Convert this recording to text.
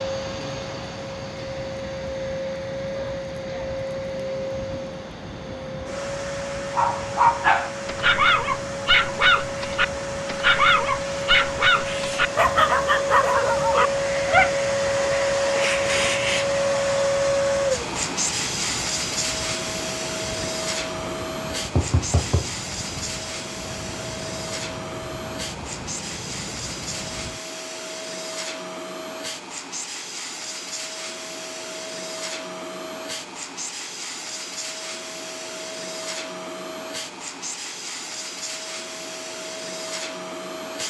(no speech)